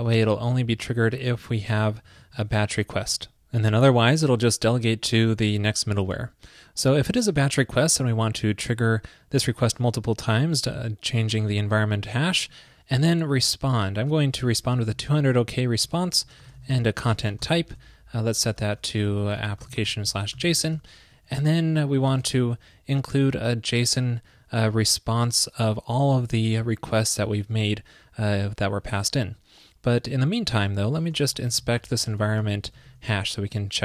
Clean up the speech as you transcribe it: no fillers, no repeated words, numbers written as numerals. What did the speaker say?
That way it'll only be triggered if we have a batch request. And then otherwise, it'll just delegate to the next middleware. So if it is a batch request and we want to trigger this request multiple times, changing the environment hash, and then respond. I'm going to respond with a 200 OK response and a content type. Let's set that to application/JSON. And then we want to include a JSON response of all of the requests that we've made that were passed in. But in the meantime, though, let me just inspect this environment hash so we can check